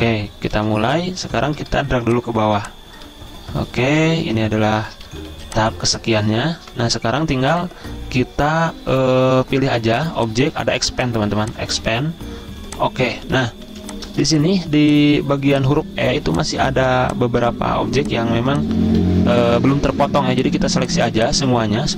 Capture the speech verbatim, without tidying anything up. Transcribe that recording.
Oke, kita mulai. Sekarang kita drag dulu ke bawah. Oke, ini adalah tahap kesekiannya. Nah, sekarang tinggal kita uh, pilih aja objek, ada expand teman-teman, expand. Oke, nah di sini di bagian huruf E itu masih ada beberapa objek yang memang uh, belum terpotong ya. Jadi kita seleksi aja semuanya.